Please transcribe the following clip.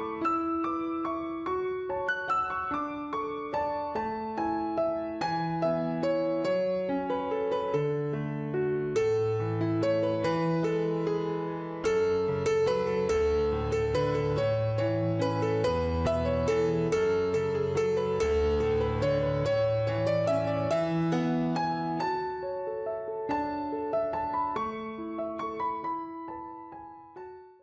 (no speech)